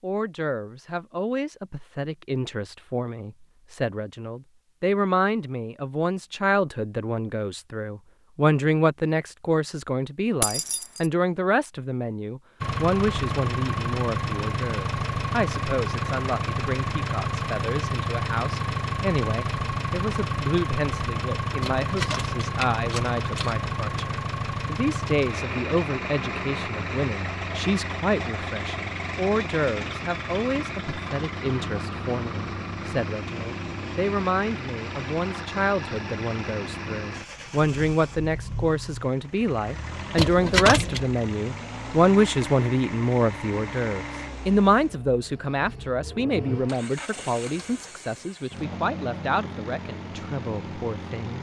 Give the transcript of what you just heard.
"Hors d'oeuvres have always a pathetic interest for me," said Reginald. "They remind me of one's childhood that one goes through, wondering what the next course is going to be like, and during the rest of the menu, one wishes one had eaten more of the hors d'oeuvre. I suppose it's unlucky to bring peacock's feathers into a house. Anyway, there was a blue pencil-y look in my hostess's eye when I took my departure. In these days of the over-education of women, she's quite refreshing. Hors d'oeuvres have always a pathetic interest for me," said Reginald. "They remind me of one's childhood that one goes through, wondering what the next course is going to be like, and during the rest of the menu, one wishes one had eaten more of the hors d'oeuvres. In the minds of those who come after us, we may be remembered for qualities and successes which we quite left out of the reckoning. Trouble, poor thing.